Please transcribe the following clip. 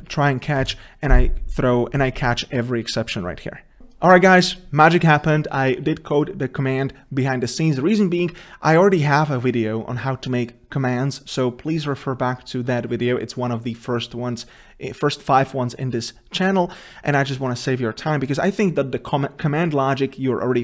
try and catch, and I throw and I catch every exception right here. All right, guys, magic happened. I did code the command behind the scenes. The reason being, I already have a video on how to make commands, so please refer back to that video. It's one of the first 5 ones in this channel, and I just want to save your time because I think that the command logic you're already